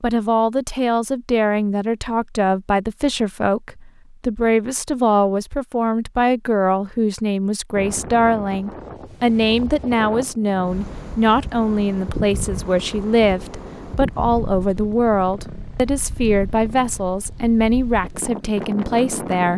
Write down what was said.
But of all the tales of daring that are talked of by the fisher folk, the bravest of all was performed by a girl whose name was Grace Darling, a name that now is known not only in the places where she lived, but all over the world. It is feared by vessels, and many wrecks have taken place there.